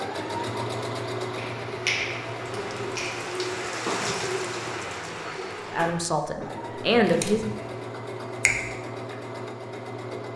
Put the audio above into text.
Adam Sultan. And of his